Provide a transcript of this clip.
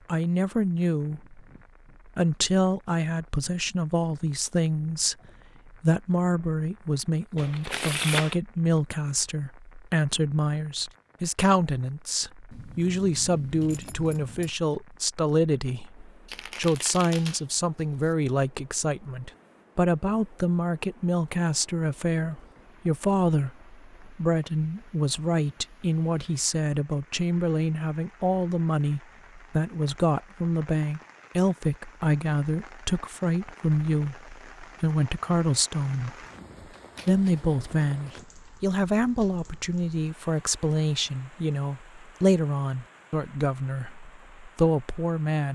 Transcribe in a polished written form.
I never knew until I had possession of all these things that Marbury was Maitland of Margate Milcaster, answered Myers, his countenance, usually subdued to an official stolidity, showed signs of something very like excitement. But about the Margate Milcaster affair, your father, Breton, was right in what he said about Chamberlain having all the money that was got from the bank. Elphick, I gather, took fright from you and went to Cardlestone. Then they both vanished. You'll have ample opportunity for explanation, later on, Lord Governor, though a poor man.